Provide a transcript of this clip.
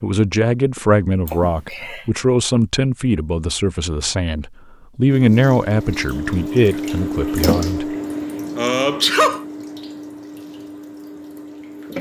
It was a jagged fragment of rock which rose some 10 feet above the surface of the sand, leaving a narrow aperture between it and the cliff behind.